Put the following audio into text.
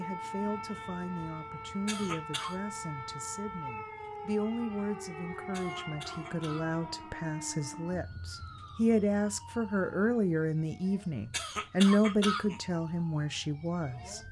had failed to find the opportunity of addressing to Sydney the only words of encouragement he could allow to pass his lips. He had asked for her earlier in the evening, and nobody could tell him where she was.